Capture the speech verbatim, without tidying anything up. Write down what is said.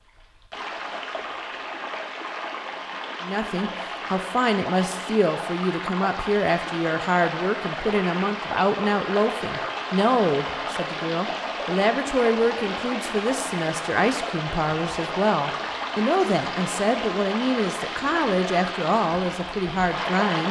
Nothing. How fine it must feel for you to come up here after your hard work and put in a month of out-and-out loafing. No, said the girl. The laboratory work includes for this semester ice cream parlors as well. I know that, I said, but what I mean is that college, after all, is a pretty hard grind.